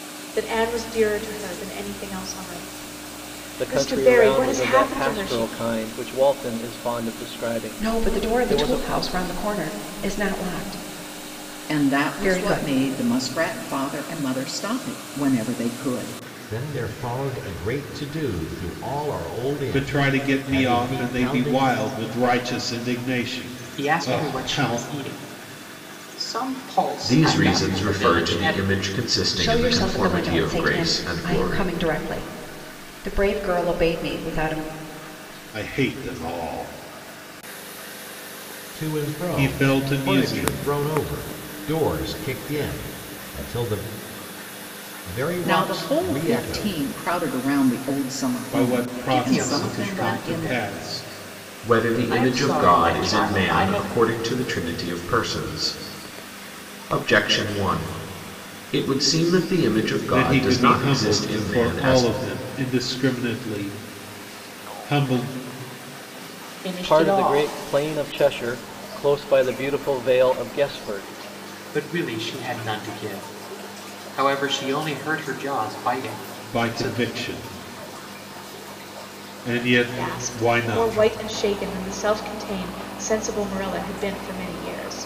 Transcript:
that Anne was dearer to her than anything else on earth. The country around was of that pastoral kind which Walton is fond of describing. No, but the door of the tool house round the corner is not locked. And that was what made the Muskrat father and mother stop it whenever they could. Then there followed a great to-do through all our old inn. To try to get me off, and they'd be wild with righteous indignation. He asked her what she was eating. Some pulse. These reasons refer to the image consisting of the conformity of grace and glory. I am coming directly. The brave girl obeyed me without a... I hate them all. To and fro. He fell to music. Thrown over. Doors kicked in. Until the very now the whole 15 crowded around the old summer home. By what prophecies has come to pass. Whether the image of God is in man according to the Trinity of persons. Objection 1. It would seem that the image of God does not exist in man as all of them, indiscriminately humbled. Part of the great plain of Cheshire, close by the beautiful Vale of Guestford. But really she had none to give. However, she only hurt her jaws biting. By conviction. And yet, why not? More white and shaken than the self-contained, sensible Marilla had been for many years.